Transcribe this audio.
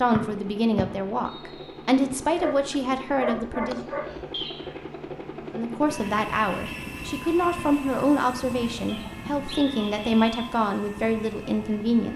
on for the beginning of their walk, and in spite of what she had heard of the prodigy in the course of that hour, she could not from her own observation help thinking that they might have gone with very little inconvenience.